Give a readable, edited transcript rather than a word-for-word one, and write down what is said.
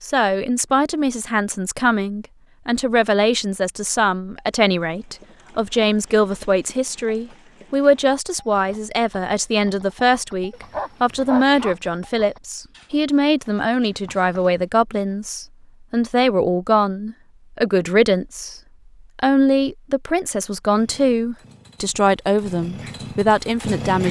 So, in spite of Mrs. Hanson's coming, and her revelations as to some, at any rate, of James Gilverthwaite's history, we were just as wise as ever at the end of the first week after the murder of John Phillips. He had made them only to drive away the goblins, and they were all gone. A good riddance. Only the princess was gone too. Destroyed over them, without infinite damage